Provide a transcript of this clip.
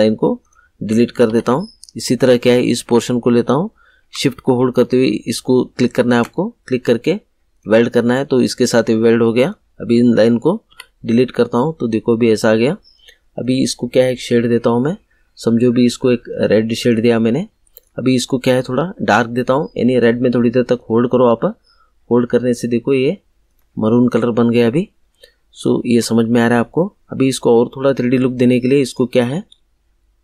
Line को delete कर देता हूँ। इसी तरह क्या है, इस पोर्शन को लेता हूँ, शिफ्ट को होल्ड करते हुए इसको क्लिक करना है, आपको क्लिक करके वेल्ड करना है। तो इसके साथ ही वेल्ड हो गया। अभी इन लाइन को डिलीट करता हूँ तो देखो अभी ऐसा आ गया। अभी इसको क्या है, एक शेड देता हूँ मैं, समझो भी इसको एक रेड शेड दिया मैंने। अभी इसको क्या है, थोड़ा डार्क देता हूँ, यानी रेड में थोड़ी देर तक होल्ड करो आप। होल्ड करने से देखो ये मरून कलर बन गया अभी। सो ये समझ में आ रहा है आपको। अभी इसको और थोड़ा 3D लुक देने के लिए इसको क्या है,